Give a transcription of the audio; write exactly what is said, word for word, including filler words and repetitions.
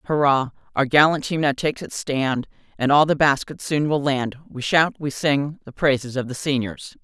Hurrah! Our gallant team now takes its stand, and all the baskets soon will land. We shout, we sing the praises of the seniors.